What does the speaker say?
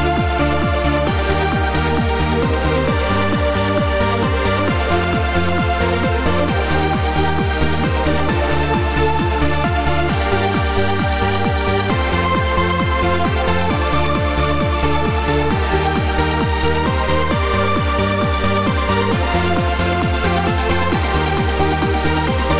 (no speech)